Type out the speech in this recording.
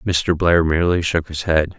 Mr. Blair merely shook his head.